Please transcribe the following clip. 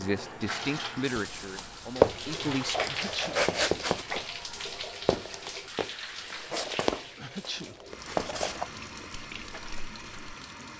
This distinct literature, almost equally Achoo. Achoo.